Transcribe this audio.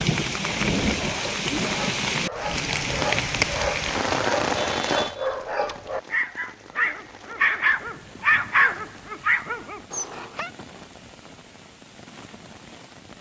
(no speech)